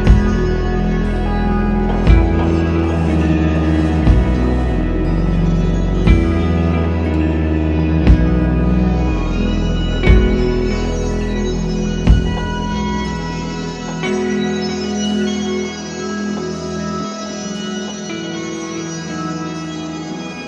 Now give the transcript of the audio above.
(no speech)